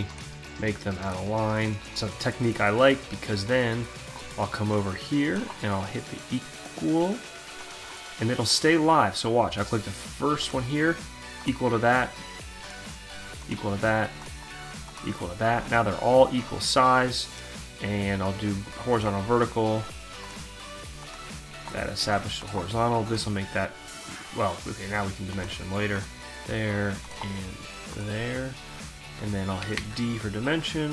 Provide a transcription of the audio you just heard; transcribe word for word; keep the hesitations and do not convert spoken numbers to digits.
make them out of line. It's a technique I like because then I'll come over here and I'll hit the equal and it'll stay live. So watch, I'll click the first one here, equal to that, equal to that, equal to that. Now they're all equal size, and I'll do horizontal, vertical. That establishes the horizontal. This will make that, well, okay, now we can dimension them later. There and there. And then I'll hit D for dimension.